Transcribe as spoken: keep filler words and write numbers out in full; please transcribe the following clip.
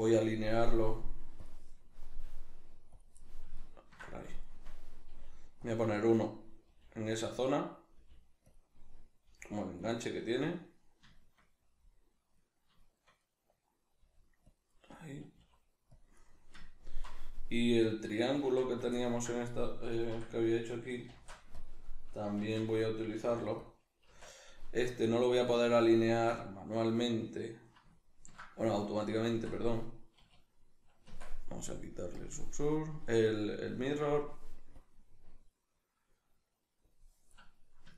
Voy a alinearlo. Ahí. Voy a poner uno en esa zona, como el enganche que tiene. Ahí. Y el triángulo que teníamos en esta, eh, que había hecho aquí, también voy a utilizarlo. Este no lo voy a poder alinear manualmente, bueno, automáticamente, perdón. Vamos a quitarle el sursor, el, el mirror.